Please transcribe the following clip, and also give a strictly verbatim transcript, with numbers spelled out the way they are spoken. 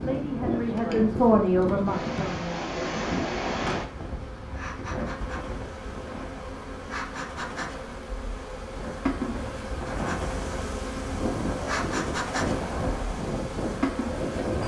Lady Henry had been thorny over much.